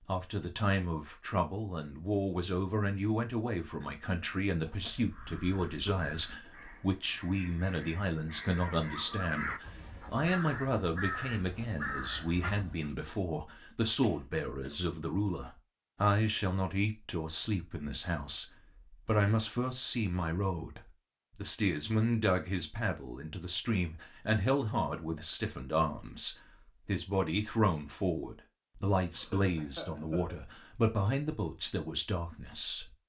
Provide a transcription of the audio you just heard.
After the time of trouble and war was over, and you went away from my country in the pursuit of your desires, which we men of the islands cannot understand, I and my brother became again, as we had been before, the sword bearers of the ruler. I shall not eat or sleep in this house, but I must first see my road." The steersman dug his paddle into the stream, and held hard with stiffened arms, his body thrown forward. The lights blazed on the water, but behind the boats there was darkness.